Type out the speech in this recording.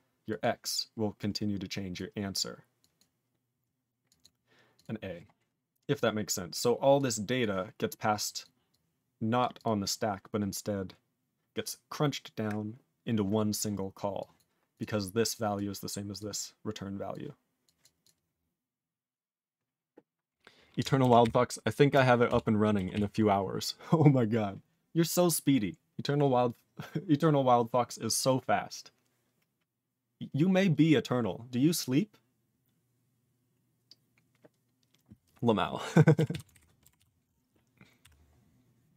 your X will continue to change your answer. An A, if that makes sense. So all this data gets passed not on the stack, but instead gets crunched down into one single call, because this value is the same as this return value. Eternal Wildfox, I think I have it up and running in a few hours. Oh my god. You're so speedy. Eternal Wildfox is so fast. You may be eternal. Do you sleep? Lamau.